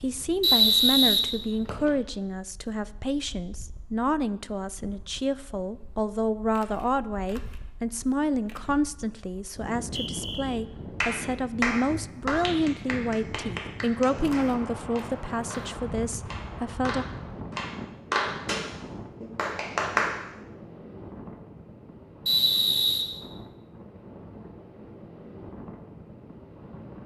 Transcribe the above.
He seemed by his manner to be encouraging us to have patience, nodding to us in a cheerful, although rather odd way, and smiling constantly so as to display a set of the most brilliantly white teeth. In groping along the floor of the passage for this, I felt a